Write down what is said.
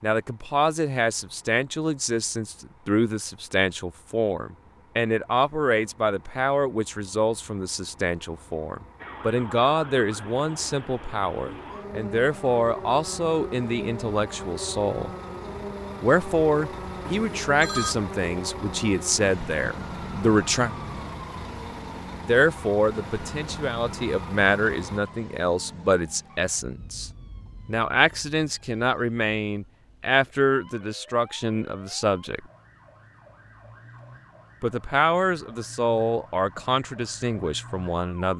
Now, the composite has substantial existence through the substantial form, and it operates by the power which results from the substantial form. But in God there is one simple power, and therefore also in the intellectual soul. Wherefore, he retracted some things which he had said there. Therefore, the potentiality of matter is nothing else but its essence. Now, accidents cannot remain after the destruction of the subject. But the powers of the soul are contradistinguished from one another.